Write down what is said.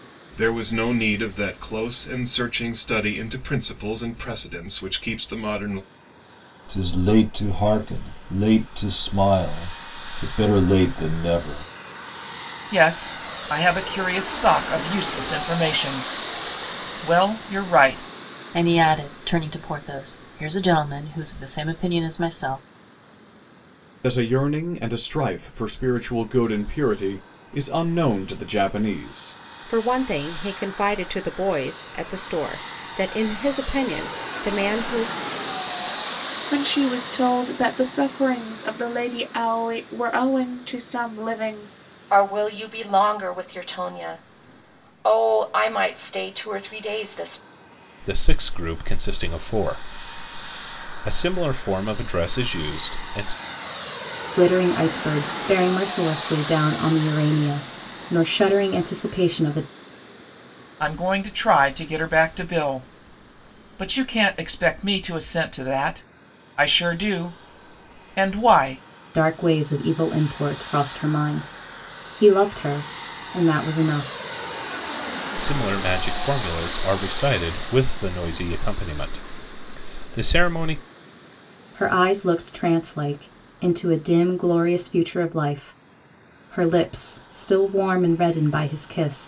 There was no need of that close and searching study into principles and precedents which keeps the modern... 'Tis late to hearken, late to smile, but better late than never. Yes, I have a curious stock of useless information. Well, you're right. And he added, turning to Porthos, here's a gentleman who's of the same opinion as myself. As a yearning and a strife for spiritual good and purity is unknown to the Japanese. For one thing, he confided to the boys at the store that in his opinion, the man who... When she was told that the sufferings of the Lady Aoi were owing to some living... Or will you be longer with your Tonya? Oh, I might stay 2 or 3 days this... The sixth group consisting of 4. A similar form of address is used, and... Glittering icebergs bearing mercilessly down on the Urania, nor shuddering anticipation of the... I'm going to try to get her back to Bill. But you can't expect me to assent to that. I sure do. And why? Dark waves of evil import crossed her mind. He loved her, and that was enough. Similar magic formulas are recited with the noisy accompaniment. The ceremony... Her eyes looked trance-like into a dim, glorious future of life. Her lips, still warm and reddened by his kiss,